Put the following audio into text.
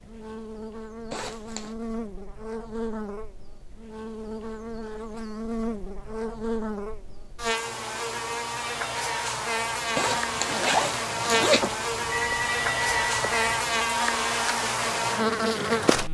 (no speech)